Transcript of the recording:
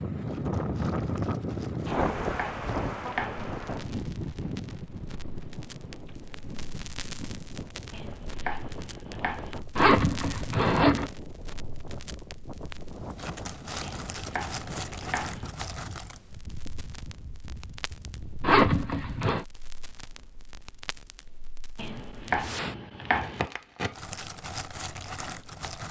(no speech)